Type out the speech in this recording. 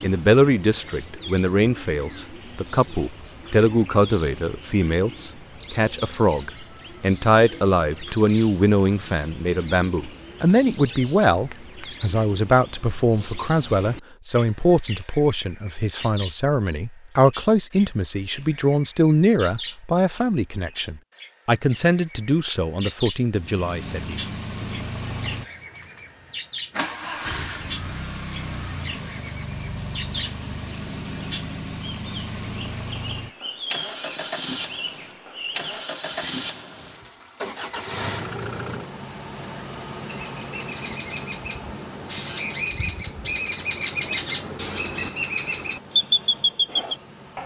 In the Bellary district, when the rain fails, the Kappu, Telugu cultivator, females, catch a frog and tie it alive to a new winnowing fan made of bamboo. And then it would be well, as I was about to perform for Crasweller so important a portion of his final ceremony, our close intimacy should be drawn still nearer by a family connection. I consented to do so on the 14th of July, said he.